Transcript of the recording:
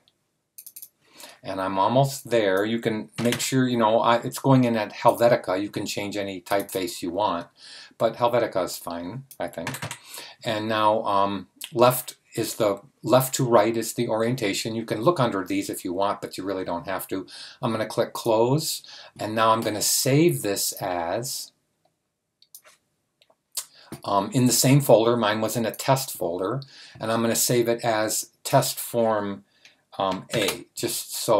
And I'm almost there. You can make sure, you know, it's going in at Helvetica. You can change any typeface you want, but Helvetica is fine, I think. And now left to right is the orientation. You can look under these if you want, but you really don't have to. I'm going to click close, and now I'm going to save this as in the same folder. Mine was in a test folder, and I'm going to save it as test form A, just so